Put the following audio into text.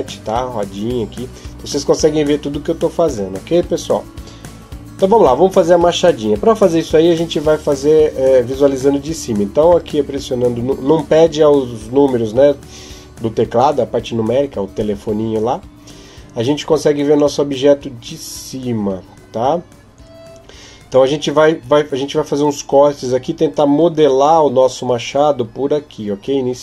tá? Rodinha aqui. Vocês conseguem ver tudo que eu tô fazendo, ok, pessoal? Então vamos lá, vamos fazer a machadinha. Para fazer isso aí a gente vai fazer visualizando de cima. Então aqui pressionando, não pede aos números, né, do teclado, a parte numérica, o telefoninho lá. A gente consegue ver nosso objeto de cima, tá? Então a gente vai fazer uns cortes aqui, tentar modelar o nosso machado por aqui, ok?